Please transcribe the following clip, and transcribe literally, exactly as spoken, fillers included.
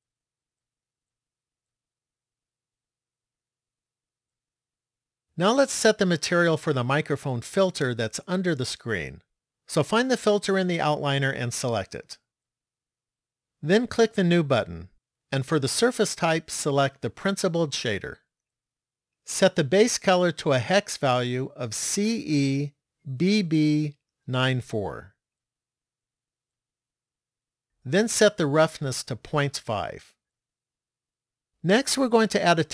Now let's set the material for the microphone filter that's under the screen. So find the filter in the outliner and select it. Then click the New button, and for the surface type, select the Principled Shader. Set the base color to a hex value of C E B B ninety-four. Then set the roughness to zero point five. Next, we're going to add a